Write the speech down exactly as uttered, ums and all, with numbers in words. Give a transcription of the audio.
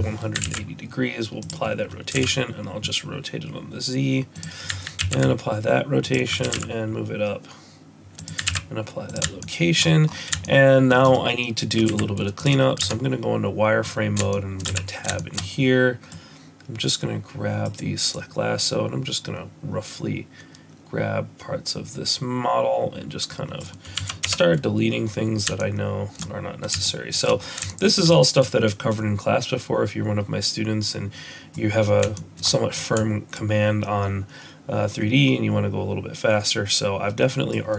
one hundred eighty degrees. We'll apply that rotation, and I'll just rotate it on the Z, and apply that rotation, and move it up, and apply that location. And now I need to do a little bit of cleanup, so I'm going to go into wireframe mode, and I'm going to tab in here. I'm just going to grab the select lasso, and I'm just going to roughly grab parts of this model and just kind of start deleting things that I know are not necessary. So this is all stuff that I've covered in class before. If you're one of my students and you have a somewhat firm command on uh, three D and you want to go a little bit faster, so I've definitely